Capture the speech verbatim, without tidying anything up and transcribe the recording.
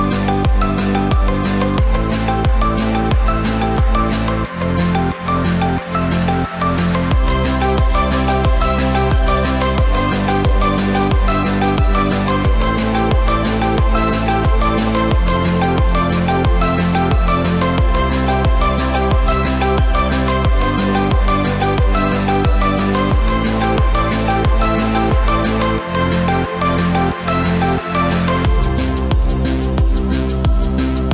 (no speech)